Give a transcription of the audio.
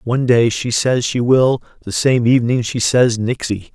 One day she says she will, the same evening she says nixie.